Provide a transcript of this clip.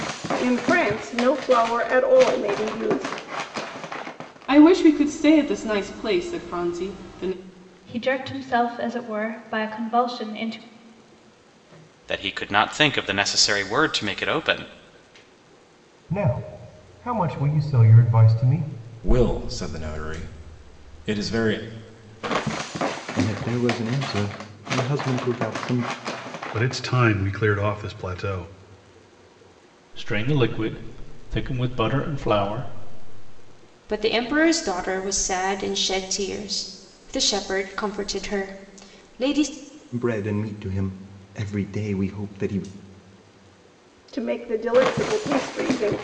In France, no flour at all may be used. I wish we could stay at this nice place, said Phronsie. He jerked himself, as it were, by a convulsion into that he could not think of the necessary word to make it open. Now, how much will you sell your advice to me? Will, said the notary. It is very... And if there was an answer, my husband took out some... But it's time we cleared off this plateau. Strain the liquid, thicken with butter and flour. But the emperor's daughter was sad and shed tears. The shepherd comforted her. Ladies... Bread and meat to him. Every day we hope that he... To make the delectable pastries and